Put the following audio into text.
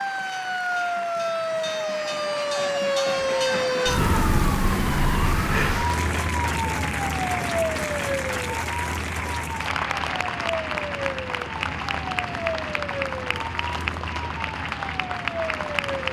(no speech)